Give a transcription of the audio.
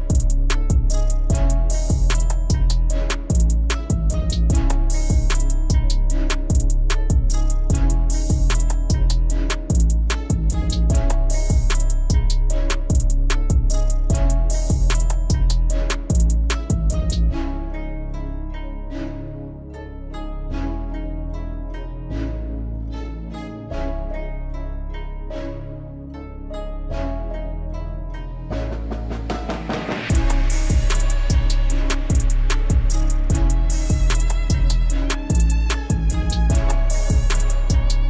(no speech)